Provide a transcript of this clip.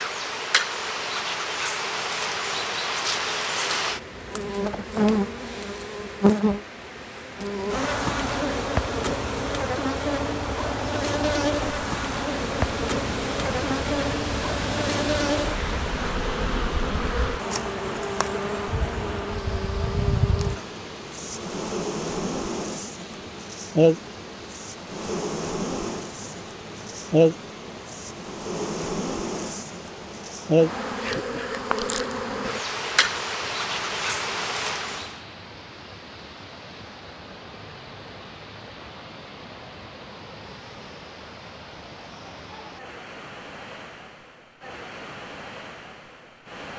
Well, well, well,